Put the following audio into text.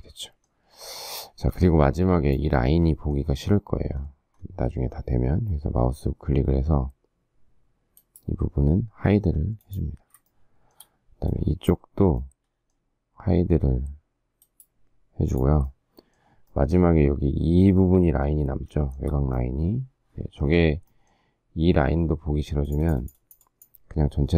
되죠. 자, 그리고 마지막에 이 라인이 보기가 싫을 거예요. 나중에 다 되면. 그래서 마우스 클릭을 해서 이 부분은 하이드를 해줍니다. 그 다음에 이쪽도 하이드를 해주고요. 마지막에 여기 이 부분이 라인이 남죠. 외곽 라인이. 네, 저게 이 라인도 보기 싫어지면 그냥 전체